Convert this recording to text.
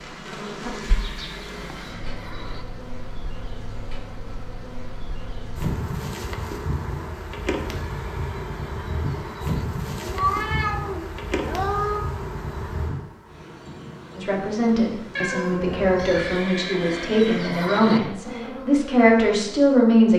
Represented as someone with the character from which he was taken in the romance. This character still remains a